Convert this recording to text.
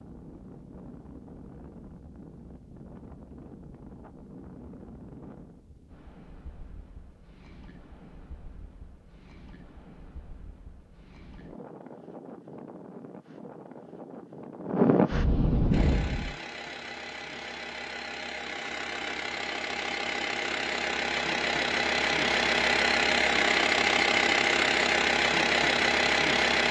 (no speech)